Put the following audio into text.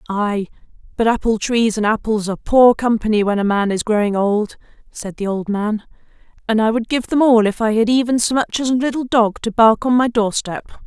"Aye, but apple trees and apples are poor company when a man is growing old," said the old man, "and I would give them all if I had even so much as a little dog to bark on my doorstep.